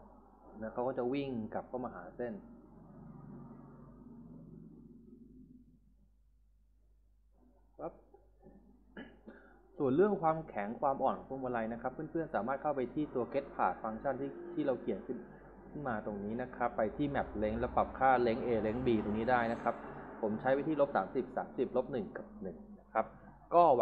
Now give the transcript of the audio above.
แล้วเขาก็จะวิ่งกลับเข้ามาหาเส้นปั๊บส่วนเรื่องความแข็งความอ่อนของพวงมาลัยนะครับเพื่อนๆสามารถเข้าไปที่ตัว get part ฟังก์ชันที่เราเขียนขึ้นมาตรงนี้นะครับไปที่ map length แล้วปรับค่า length A length B ตรงนี้ได้นะครับผมใช้ไปที่-30 30 -1 กับ 1นะครับก็